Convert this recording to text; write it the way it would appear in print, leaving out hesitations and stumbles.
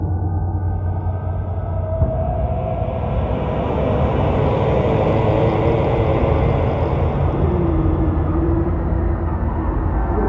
(no speech)